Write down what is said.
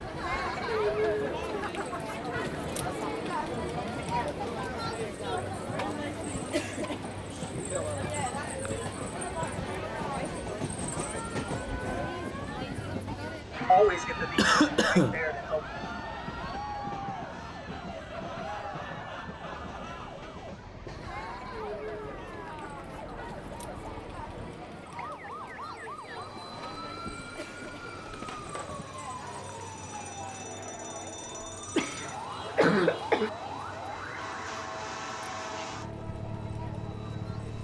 Always get the people right there to help you.